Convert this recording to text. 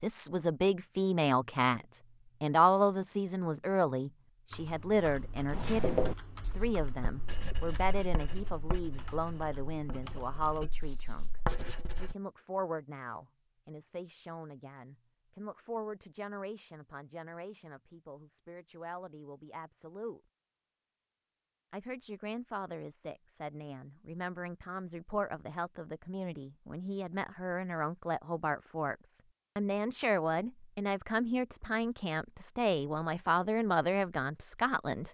This was a big female cat, and although the season was early, she had littered, and her kittens, 3 of them, were bedded in a heap of leaves blown by the wind into a hollow tree trunk. We can look forward now, and his face shone again, can look forward to generation upon generation of people whose spirituality will be absolute. "I've heard your grandfather is sick," said Nan, remembering Tom's report of the health of the community when he had met her and her uncle at Hobart Forks. "I'm Nan Sherwood, and I've come here to Pine Camp to stay while my father and mother have gone to Scotland."